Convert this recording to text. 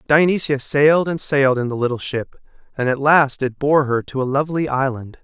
Dionysia sailed and sailed in the little ship, and at last it bore her to a lovely island.